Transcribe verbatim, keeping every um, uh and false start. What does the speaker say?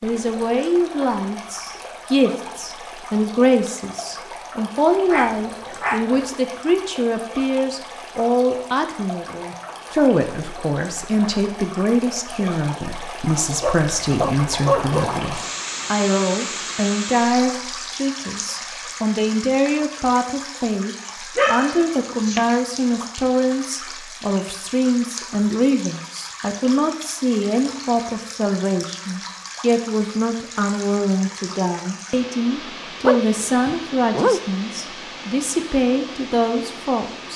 There is a way of lights, gifts, and graces, and holy life in which the creature appears all admirable. Throw it, of course, and take the greatest care of it, Missus Presty answered gravely. I wrote an entire treatise on the interior path of faith under the comparison of torrents or of streams and rivers. I could not see any hope of salvation, yet was not unwilling to die, waiting till the Sun of Righteousness dissipate those fogs.